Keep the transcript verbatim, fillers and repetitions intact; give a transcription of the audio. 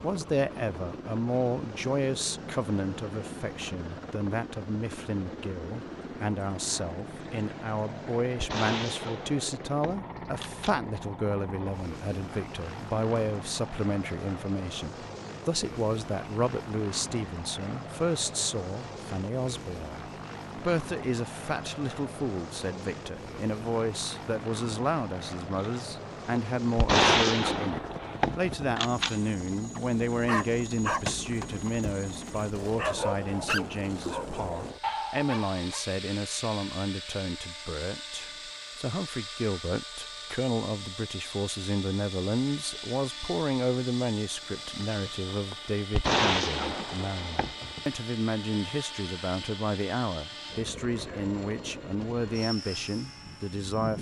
Was there ever a more joyous covenant of affection than that of Mifflin McGill and ourself in our boyish madness for Tusitala? A fat little girl of eleven, added Victor, by way of supplementary information. Thus it was that Robert Louis Stevenson first saw Fanny Osborne. Bertha is a fat little fool, said Victor, in a voice that was as loud as his mother's and had more assurance in it. Later that afternoon, when they were engaged in the pursuit of minnows by the waterside in Saint James's Park, Emmeline said in a solemn undertone to Bert, Sir Humphrey Gilbert, Colonel of the British forces in the Netherlands, was poring over the manuscript narrative of David Kennedy, mariner. He might have imagined histories about her by the hour, histories in which unworthy ambition, the desire